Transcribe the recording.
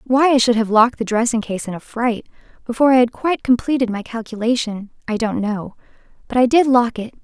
Why I should have locked the dressing case in a fright before I had quite completed my calculation, I don't know, but I did lock it